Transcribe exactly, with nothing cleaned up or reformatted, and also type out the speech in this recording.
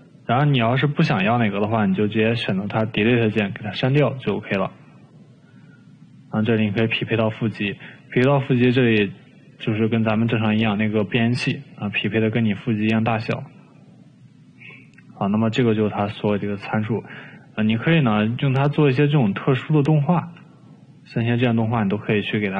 然后你要是不想要那个的话，你就直接选择它 delete 键给它删掉就 OK 了。然后这里你可以匹配到负极，匹配到负极这里就是跟咱们正常一样那个变压器啊，匹配的跟你负极一样大小。好，那么这个就是它所有这个参数啊，你可以呢用它做一些这种特殊的动画，像一些这样动画你都可以去给它